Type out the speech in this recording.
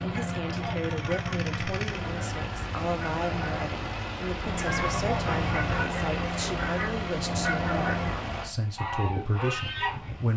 In his hand he carried a whip made of 20 long snakes, all alive and ready, and the princess was so terrified at the sight that she heartily wished she had never come. Sense of total perdition. When